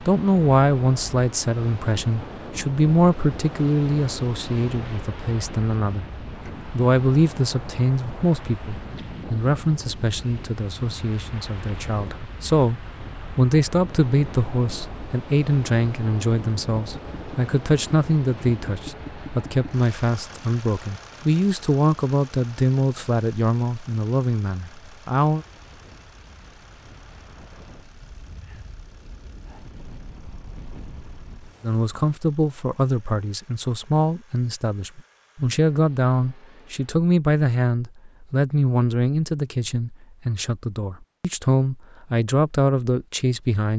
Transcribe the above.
Don't know why one slight set of impression should be more particularly associated with a place than another, though I believe this obtains with most people, in reference especially to the associations of their childhood. So, when they stopped to bait the horse, and ate and drank and enjoyed themselves, I could touch nothing that they touched, but kept my fast unbroken. We used to walk about that dim old flat at Yarmouth in a loving manner. And was comfortable for other parties in so small an establishment. When she had got down, she took me by the hand, led me wondering into the kitchen, and shut the door. Reached home, I dropped out of the chaise behind,